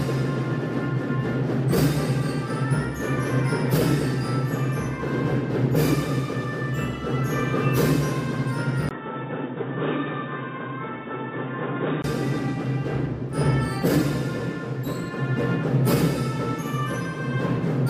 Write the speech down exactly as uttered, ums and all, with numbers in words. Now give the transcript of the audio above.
(no speech)